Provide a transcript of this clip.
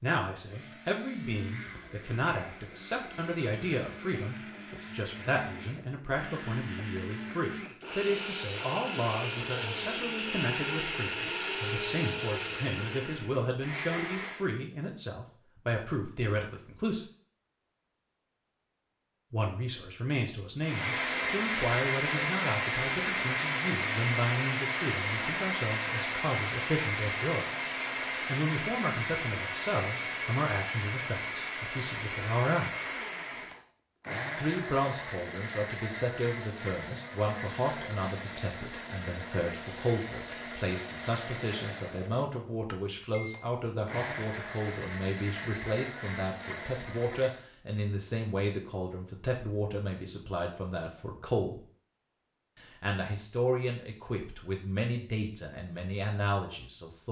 Now, I say, every being that cannot act except under the idea of freedom is just for that reason, in a practical point of view, really free. That is to say, all laws which are inseparably connected with freedom have the same force for him as if his will had been shown to be free in itself by a proof theoretically conclusive. One resource remains to us, namely, to inquire whether we do not occupy different points of view when by means of freedom we think ourselves as causes efficient a priori, and when we form our conception of ourselves from our actions as effects, which we see before our eyes. 3 bronze cauldrons are to be set over the furnace, one for hot, another for tepid, and then a third for cold water, placed in such positions that the amount of water which flows out of the hot water cauldron may be replaced from that for tepid water, and in the same way the cauldron for tepid water may be supplied from that for cold. And a historian equipped with many data and many analogies of thought